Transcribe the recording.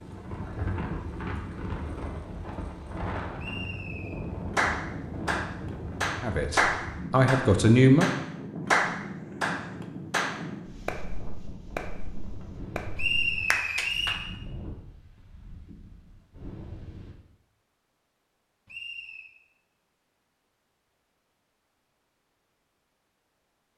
Have it. I have got a new mug.